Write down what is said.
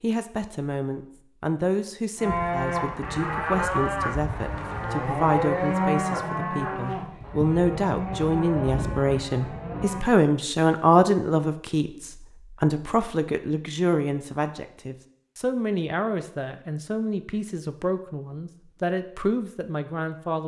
He has better moments, and those who sympathise with the Duke of Westminster's effort to provide open spaces for the people will no doubt join in the aspiration. His poems show an ardent love of Keats and a profligate luxuriance of adjectives. So many arrows there, and so many pieces of broken ones, that it proves that my grandfather